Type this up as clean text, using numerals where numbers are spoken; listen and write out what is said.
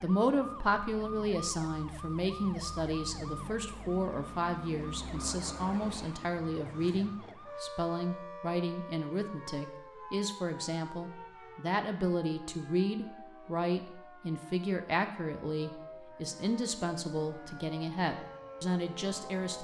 The motive popularly assigned for making the studies of the first 4 or 5 years consists almost entirely of reading, spelling, writing, and arithmetic is, for example, that ability to read, write, and figure accurately is indispensable to getting ahead. Presented just Aristotle.